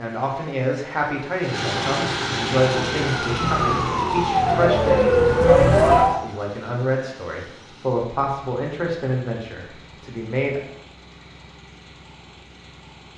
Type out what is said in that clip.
and often is happytidings.com, but things to come. Each fresh day is like an unread story, full of possible interest and adventure, to be made